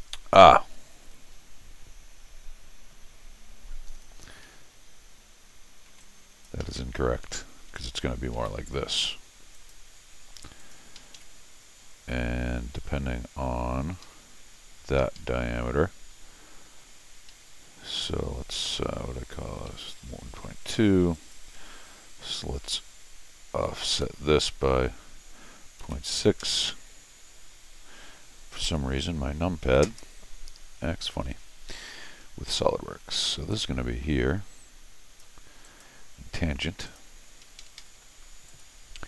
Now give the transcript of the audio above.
That is incorrect, because it's going to be more like this. And depending on that diameter, so let's, what I call this, 1.2, so let's offset this by 0.6. For some reason my numpad acts funny with SolidWorks. So this is going to be here, tangent,